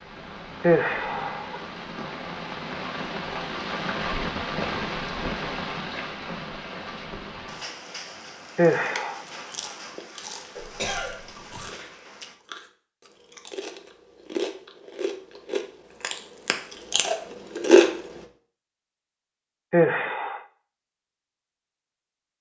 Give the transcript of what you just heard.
(no speech)